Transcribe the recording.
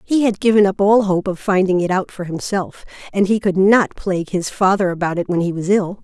He had given up all hope of finding it out for himself, and he could not plague his father about it when he was ill.